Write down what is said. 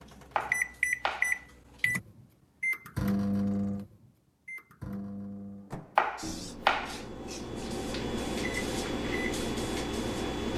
(no speech)